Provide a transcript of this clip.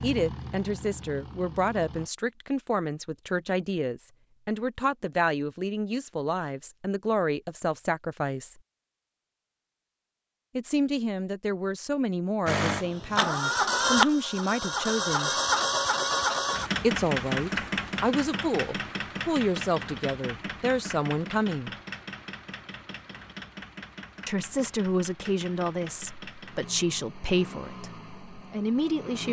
Edith and her sister were brought up in strict conformance with church ideas and were taught the value of leading useful lives and the glory of self-sacrifice. It seemed to him that there were so many more of the same pattern from whom she might have chosen. "It's all right. I was a fool. Pull yourself together. There's someone coming." "'Twas her sister who has occasioned all this, but she shall pay for it." And immediately she